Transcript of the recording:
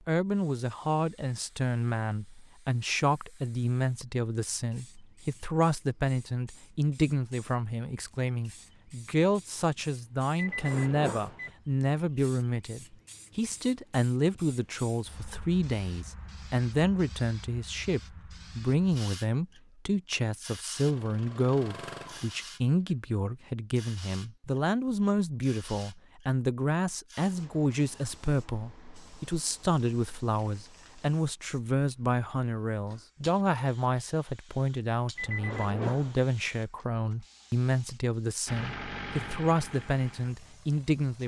Urban was a hard and stern man, and shocked at the immensity of the sin, he thrust the penitent indignantly from him, exclaiming, "Guilt such as thine can never be remitted." He stood and lived with the trolls for 3 days, and then returned to his ship, bringing with him 2 chests of silver and gold, which Ingiborg had given him. The land was most beautiful, and the grass as gorgeous as purple. It was studded with flowers, and was traversed by honey rills. Donga have myself had pointed out to me by an old Devonshire crone the immensity of the sin. He thrust the penitent indignantly